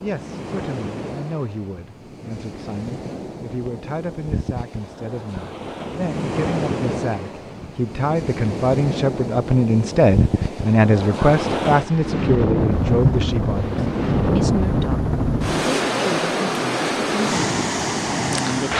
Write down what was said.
"Yes, certainly, I know he would," answered Simon, "if he were tied up in his sack instead of me." Then, getting out of his sack, he tied the confiding shepherd up in it instead, and at his request fastened it securely and drove the sheep on himself. Miss Murdoch.